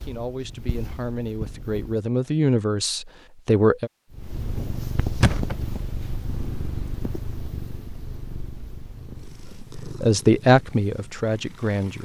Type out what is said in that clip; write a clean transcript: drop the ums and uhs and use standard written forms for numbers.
Always to be in harmony with the great rhythm of the universe. They were as the acme of tragic grandeur.